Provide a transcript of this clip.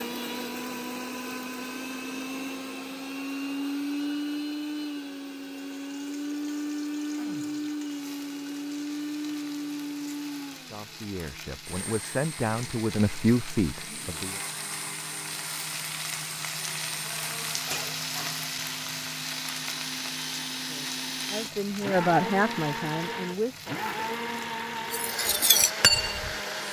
Off the airship when it was sent down to within a few feet of the... I've been here about half my time, and with...